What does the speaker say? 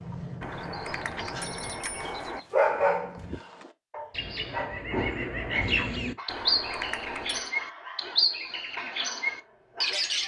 (no speech)